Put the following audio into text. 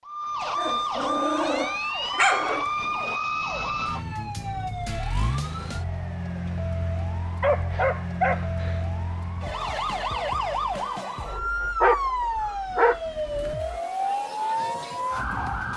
(no speech)